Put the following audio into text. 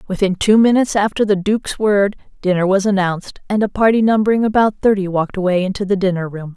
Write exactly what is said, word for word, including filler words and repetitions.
Within two minutes after the Duke's word, dinner was announced, and a party numbering about thirty walked away into the dinner room.